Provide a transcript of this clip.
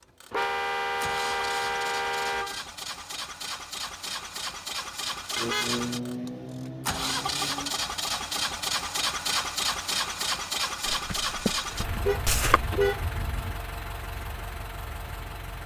(no speech)